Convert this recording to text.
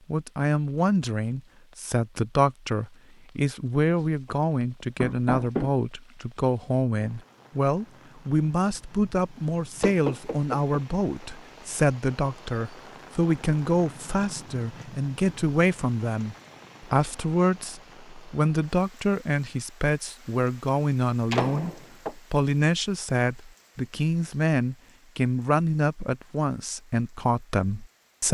"What I am wondering," said the doctor, "is where we are going to get another boat to go home in." "Well, we must put up more sails on our boat," said the doctor, "so we can go faster and get away from them." Afterwards, when the doctor and his pets were going on alone, Polynesia said the king's men came running up at once and caught them.